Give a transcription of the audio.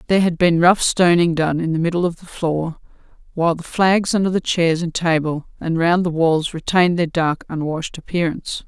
There had been rough stoning done in the middle of the floor, while the flags under the chairs and table and round the walls retained their dark, unwashed appearance.